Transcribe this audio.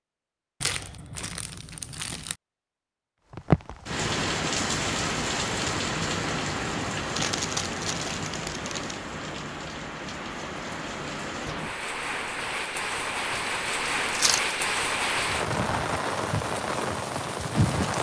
(no speech)